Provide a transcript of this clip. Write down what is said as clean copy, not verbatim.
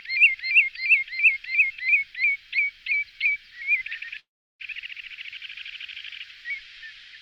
(no speech)